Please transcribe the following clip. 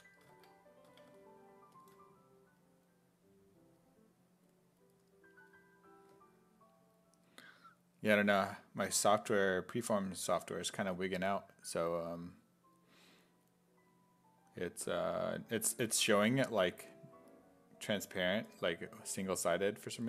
Yeah, I don't know. My software, Preform software, is kind of wigging out. So it's showing it like transparent, like single-sided for some reason.